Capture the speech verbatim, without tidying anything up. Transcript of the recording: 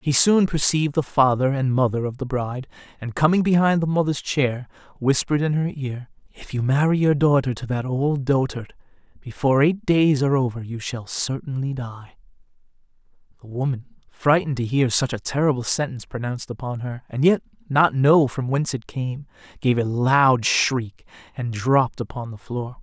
He soon perceived the father and mother of the bride, and coming behind the mother's chair, whispered in her ear, "If you marry your daughter to that old dotard, before eight days are over you shall certainly die." The woman, frightened to hear such a terrible sentence pronounced upon her, and yet not know from whence it came, gave a loud shriek and dropped upon the floor.